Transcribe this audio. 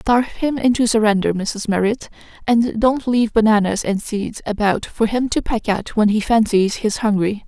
Starve him into surrender, Mrs. Merritt, and don't leave bananas and seeds about for him to peck at when he fancies he's hungry.